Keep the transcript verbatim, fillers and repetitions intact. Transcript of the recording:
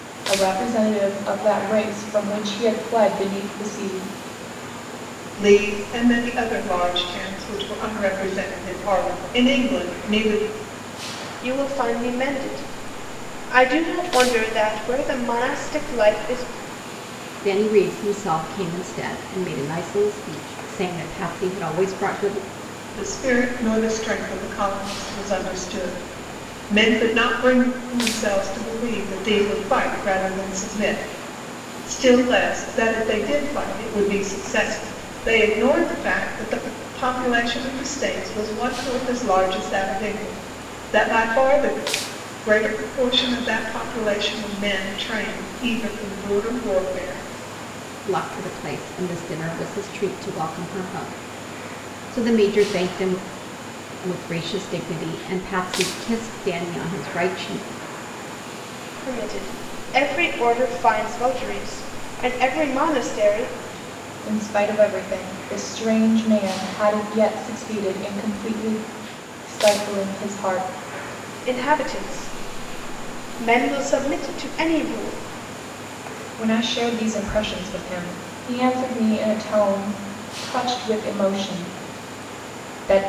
a representative of that race from which he had fled beneath the sea. Leeds and many other large towns which were unrepresented in Parliament. In England, neither. You will find me mended. I do not wonder that where the monastic life is... Then Reeves himself came instead and made a nice little speech, saying that Patsy had always brought good... The spirit nor the strength of the colonists was understood. Men could not bring themselves to believe that they would fight rather than submit. Still less that if they did fight, it would be successful. They ignored the fact that the population of the States was one-fourth as large as that of England, that by far the greater proportion of that population were men trained either in border warfare. Flocked to the place, and this dinner was his treat to welcome her home. So the Major thanked him with gracious dignity, and Patsy kissed Danny on his right cheek. Permitted. Every order finds votaries, and every monastery. In spite of everything, this strange man hadn't yet succeeded in completely stifling his heart. Inhabitants. Men will submit to any rule. When I shared these impressions with him, he answered me in a tone touched with emotion.